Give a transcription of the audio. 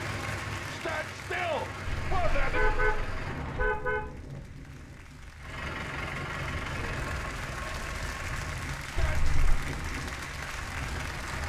Stand still!